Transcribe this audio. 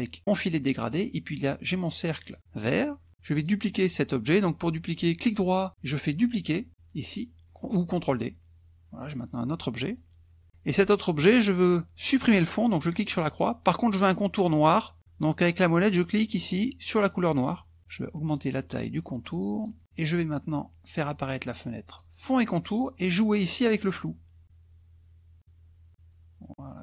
avec mon filet dégradé, et puis là j'ai mon cercle vert, je vais dupliquer cet objet, donc pour dupliquer, clic droit, je fais dupliquer, ici, ou CTRL D, voilà, j'ai maintenant un autre objet, et cet autre objet, je veux supprimer le fond, donc je clique sur la croix, par contre je veux un contour noir, donc avec la molette je clique ici sur la couleur noire, je vais augmenter la taille du contour, et je vais maintenant faire apparaître la fenêtre fond et contour, et jouer ici avec le flou. Voilà,